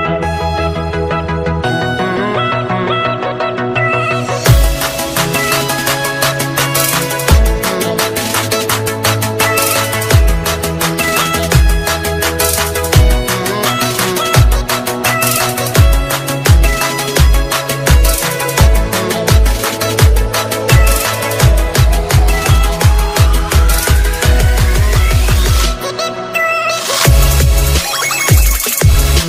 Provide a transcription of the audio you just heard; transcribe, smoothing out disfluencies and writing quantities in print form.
(no speech)